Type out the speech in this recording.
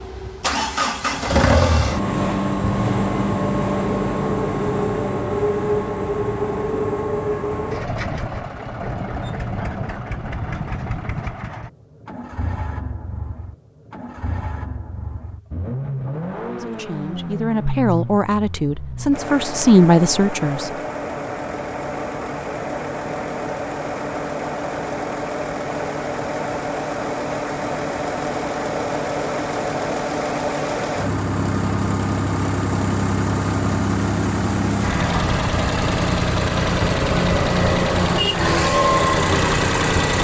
Of change, either in apparel or attitude, since first seen by the searchers.